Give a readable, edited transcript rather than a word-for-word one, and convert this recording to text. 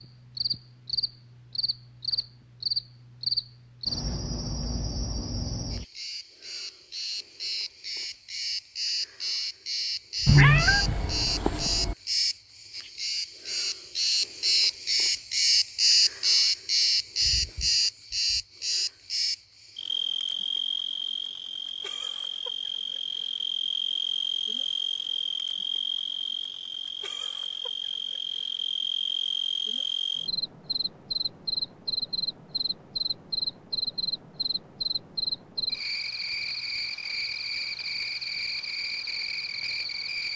(no speech)